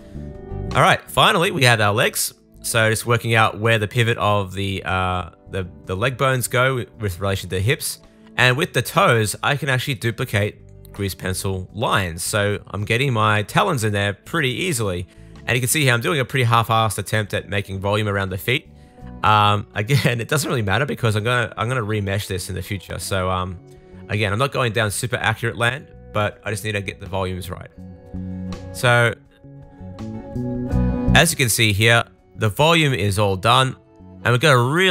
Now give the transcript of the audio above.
All right, finally we have our legs. So just working out where the pivot of the leg bones go with relation to the hips. And with the toes, I can actually duplicate grease pencil lines. So I'm getting my talons in there pretty easily. And you can see here I'm doing a pretty half-assed attempt at making volume around the feet. Again, it doesn't really matter because I'm gonna remesh this in the future. So again, I'm not going down super accurate land, but I just need to get the volumes right. So as you can see here, the volume is all done, and we're going to really